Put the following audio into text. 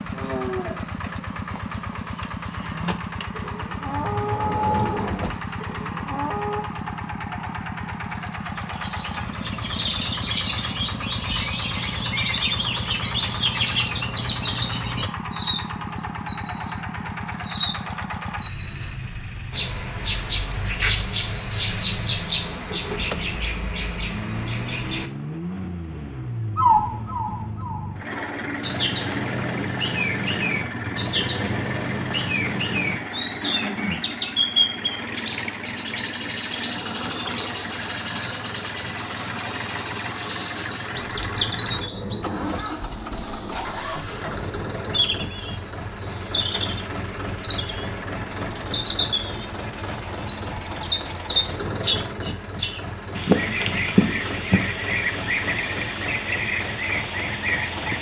(no speech)